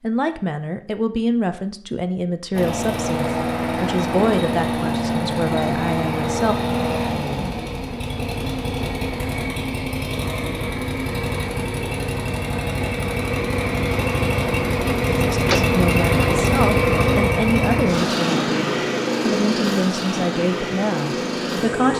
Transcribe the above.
In like manner, it will be in reference to any immaterial substance, which is void of that consciousness whereby I am myself. The consciousness I gave it now, the consciousness